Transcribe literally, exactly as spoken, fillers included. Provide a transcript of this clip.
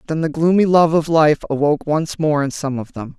Then the gloomy love of life awoke once more in some of them.